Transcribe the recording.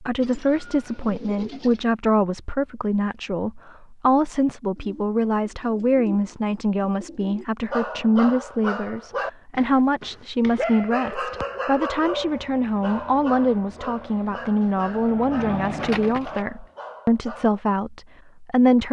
After the first disappointment, which after all was perfectly natural, all sensible people realized how weary Miss Nightingale must be after her tremendous labours, and how much she must need rest. By the time she returned home, all London was talking about the new novel and wondering as to the author. It burnt itself out, and then